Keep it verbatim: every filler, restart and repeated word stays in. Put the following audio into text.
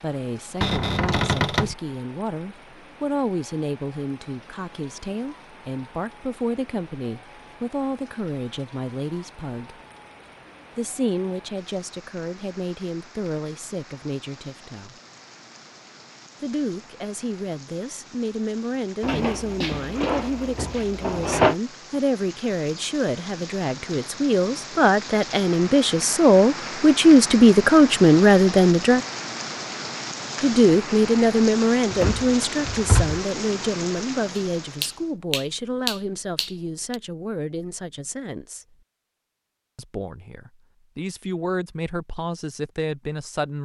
but a second glass of whiskey and water would always enable him to cock his tail and bark before the company with all the courage of my lady's pug. The scene which had just occurred had made him thoroughly sick of Major Tifto. The Duke, as he read this, made a memorandum in his own mind that he would explain to his son that every carriage should have a drag to its wheels, but that an ambitious soul would choose to be the coachman rather than the driver. The Duke made another memorandum to instruct his son that no gentleman above the age of a schoolboy should allow himself to use such a word in such a sense. Was born here. These few words made her pause as if they had been a sudden